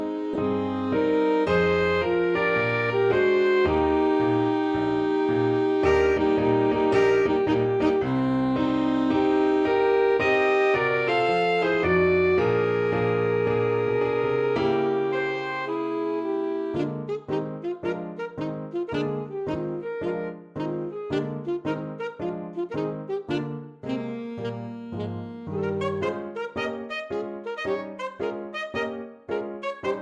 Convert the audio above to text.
(no speech)